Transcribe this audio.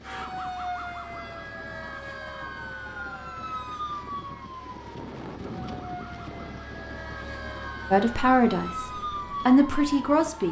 Bird of Paradise, and the pretty Grosbeak.